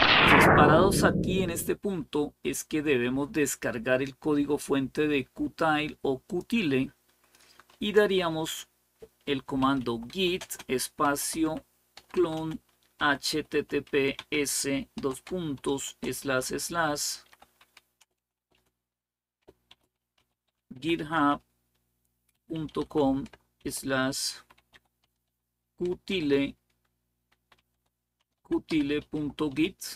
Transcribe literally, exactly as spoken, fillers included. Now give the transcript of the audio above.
Entonces, parados aquí en este punto es que debemos descargar el código fuente de Qtile o Qtile y daríamos el comando git espacio clone https dos puntos slash slash github punto com slash qtile qtile punto git